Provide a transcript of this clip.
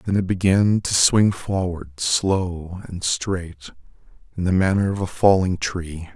Then it began to swing forward, slow and straight, in the manner of a falling tree.